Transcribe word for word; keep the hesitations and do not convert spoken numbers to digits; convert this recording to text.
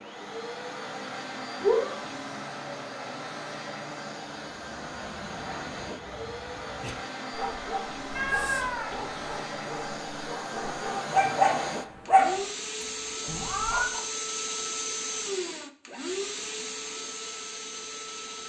(no speech)